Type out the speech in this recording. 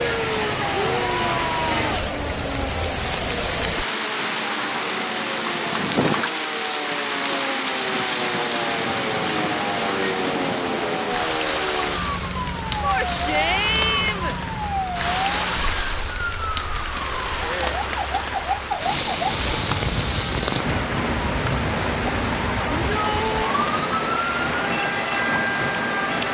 For shame! No!